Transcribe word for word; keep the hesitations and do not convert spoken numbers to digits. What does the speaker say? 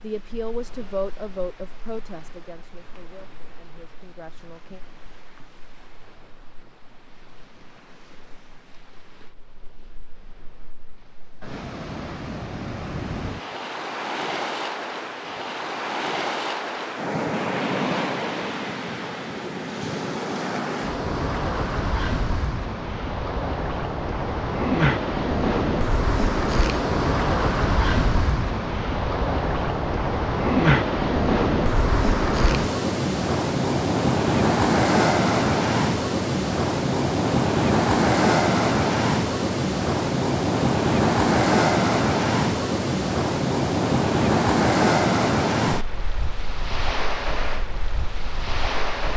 The appeal was to vote a vote of protest against Mister Wilson and his congressional candidacy.